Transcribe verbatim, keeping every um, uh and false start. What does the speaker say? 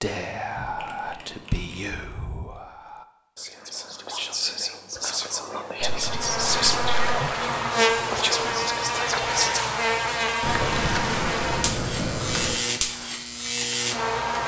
Dare to be you.